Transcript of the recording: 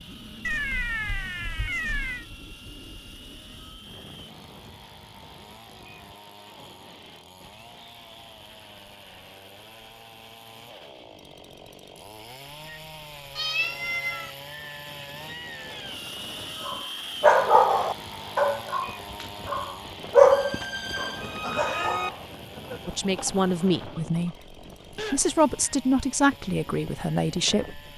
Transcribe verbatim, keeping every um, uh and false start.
Which makes one of me with me. Missus Roberts did not exactly agree with her ladyship,